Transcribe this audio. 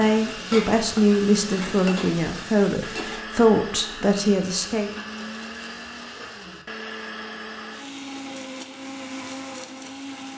Who Basni listed Fulagunya Kola thought that he had escaped.